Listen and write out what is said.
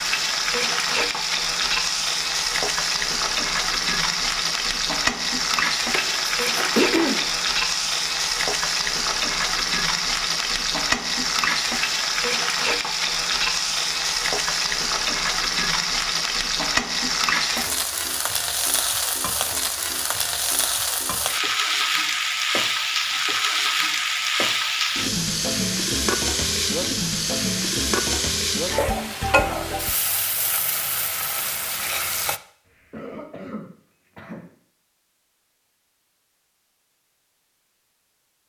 (no speech)